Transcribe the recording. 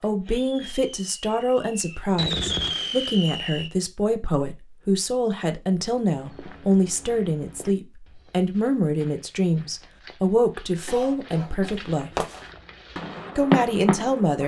Oh, being fit to startle and surprise, looking at her, this boy poet, whose soul had until now only stirred in its sleep, and murmured in its dreams, awoke to full and perfect life. Go, Maddie, and tell Mother